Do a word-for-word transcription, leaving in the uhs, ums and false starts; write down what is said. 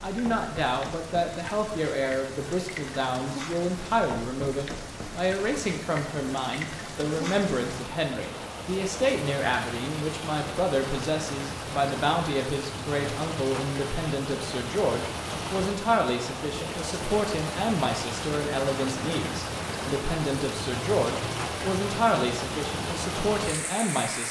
I do not doubt but that the healthier air of the Bristol Downs will entirely remove it, by erasing from her mind the remembrance of Henry. The estate near Aberdeen, which my brother possesses by the bounty of his great uncle independent of Sir George, was entirely sufficient to support him and my sister in Elegant's needs. Independent of Sir George was entirely sufficient to support him and my sister